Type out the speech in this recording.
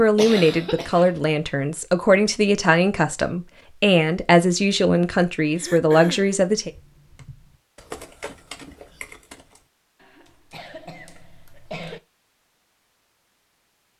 were illuminated with colored lanterns, according to the Italian custom, and, as is usual in countries where the luxuries of the table...